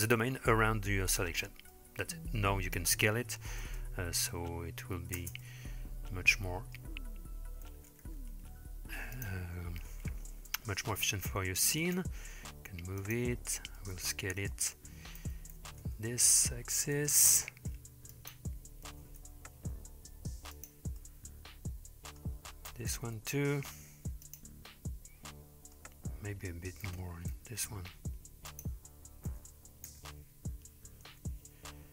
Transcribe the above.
the domain around your selection. That's it. Now you can scale it, so it will be much more efficient for your scene. You can move it. I will scale it this axis. This one too. Maybe a bit more in this one.